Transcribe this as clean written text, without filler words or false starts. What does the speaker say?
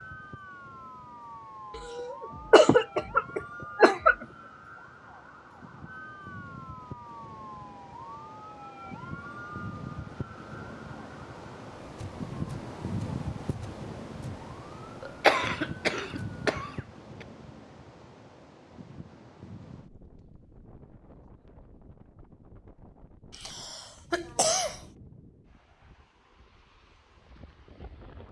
(no speech)